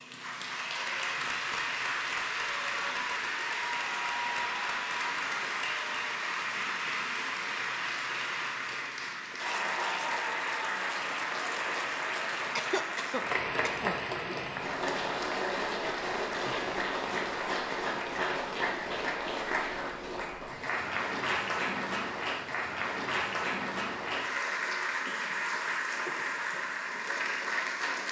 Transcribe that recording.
(no speech)